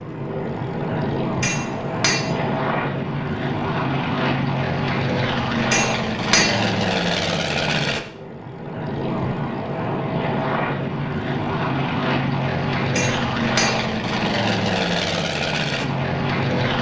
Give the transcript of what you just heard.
(no speech)